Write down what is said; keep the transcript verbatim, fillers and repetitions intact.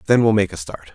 Then we'll make a start.